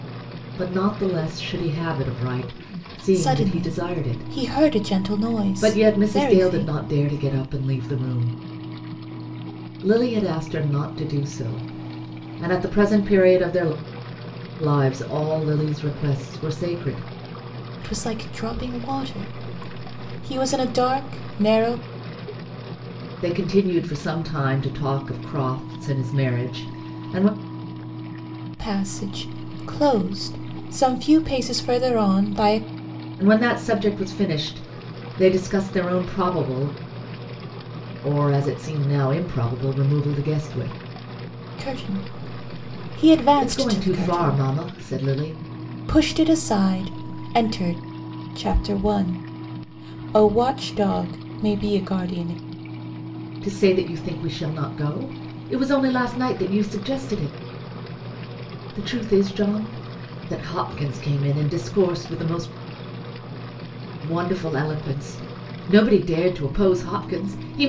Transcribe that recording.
but not the less should he have it of right, seeing that he desired it. He heard a gentle noise. But yet Mrs. Dale did not dare to get up and leave the room. Lily had asked her not to do so, and at the present period of their lives all Lily's requests were sacred. It was like dropping water. He was in a dark, narrow... They continued for some time to talk of Crofts and his marriage, and when... passage closed some few paces further on by... And when that subject was finished, they discussed their own probable, or as it seemed now improbable, removal to Guestwick. Curtain. He advanced to the curtain. It's going too far, Mamma, said Lily. Pushed it aside, entered. Chapter 1. A watchdog may be a guardian. To say that you think we shall not go? It was only last night that you suggested it. The truth is, John, that Hopkins came in and discoursed with the most wonderful eloquence. Nobody dared to oppose Hopkins. He